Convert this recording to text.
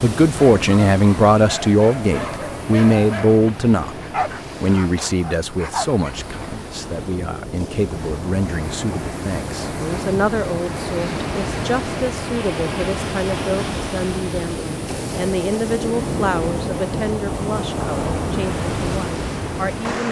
But good fortune having brought us to your gate, we made bold to knock, when you received us with so much kindness that we are incapable of rendering suitable thanks. Here's another old sword. It's just as suitable for this kind of growth as Dundee and the individual flowers of a tender blush color changing to white are even